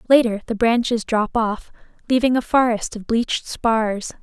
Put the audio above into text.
Later, the branches drop off, leaving a forest of bleached spars.